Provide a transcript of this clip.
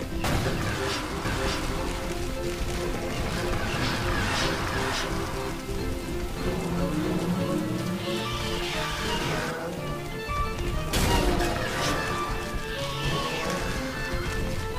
(no speech)